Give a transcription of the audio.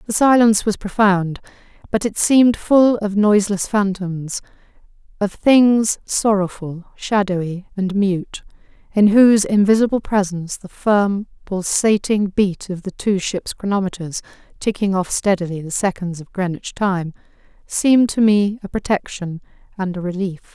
The silence was profound, but it seemed full of noiseless phantoms, of things sorrowful, shadowy, and mute, in whose invisible presence the firm, pulsating beat of the two ships' chronometers, ticking off steadily the seconds of Greenwich time, seemed to me a protection and a relief.